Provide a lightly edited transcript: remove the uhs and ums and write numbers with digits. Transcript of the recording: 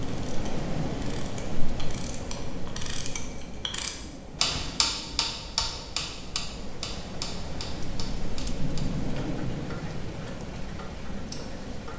(no speech)